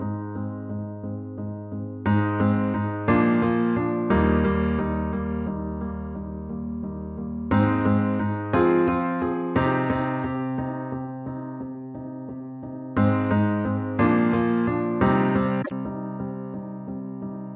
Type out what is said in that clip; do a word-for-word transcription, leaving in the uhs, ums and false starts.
(no speech)